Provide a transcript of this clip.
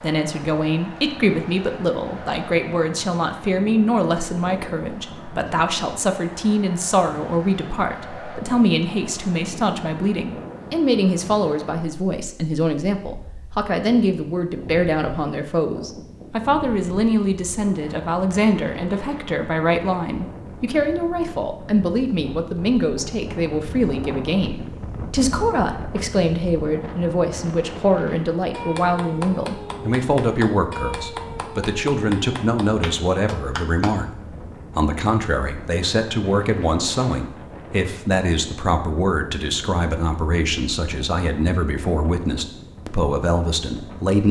Then answered Gawain, It grieveth me but little, thy great words shall not fear me, nor lessen my courage. But thou shalt suffer teen and sorrow, or we depart. But tell me in haste who may staunch my bleeding. Animating his followers by his voice and his own example, Hawkeye then gave the word to bear down upon their foes. My father is lineally descended of Alexander and of Hector by right line. You carry no rifle, and believe me, what the Mingos take they will freely give again. 'Tis Cora! Exclaimed Hayward, in a voice in which horror and delight were wildly mingled. You may fold up your work, girls, but the children took no notice whatever of the remark. On the contrary, they set to work at once sewing, if that is the proper word to describe an operation such as I had never before witnessed. Poe of Elveston, laden